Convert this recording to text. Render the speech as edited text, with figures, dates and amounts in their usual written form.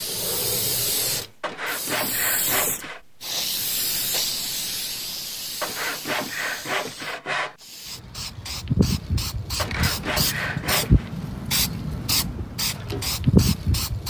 (no speech)